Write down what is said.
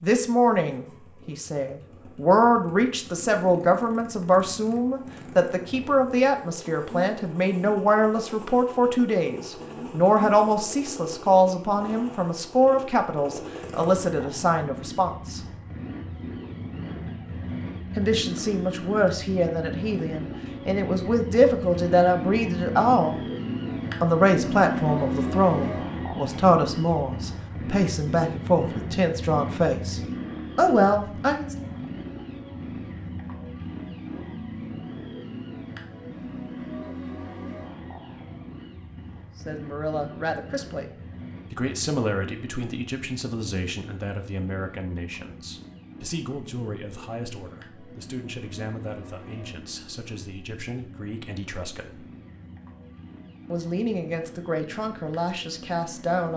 "This morning," he said, "word reached the several governments of Barsoom that the Keeper of the Atmosphere Plant had made no wireless report for 2 days, nor had almost ceaseless calls upon him from a score of capitals elicited a sign of response." Conditions seemed much worse here than at Helion, and it was with difficulty that I breathed at all. On the raised platform of the throne was Tartus Mors, pacing back and forth with tense, drawn face. "Oh well, I can..." said Marilla rather crisply. The great similarity between the Egyptian civilization and that of the American nations. To see gold jewelry of the highest order, the student should examine that of the ancients, such as the Egyptian, Greek, and Etruscan. Was leaning against the gray trunk, her lashes cast down